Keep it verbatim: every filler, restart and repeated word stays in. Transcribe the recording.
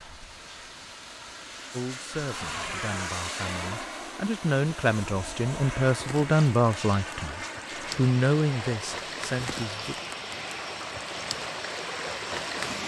Old servant of the Dunbar family, and had known Clement Austin in Percival Dunbar's lifetime, who, knowing this, sent his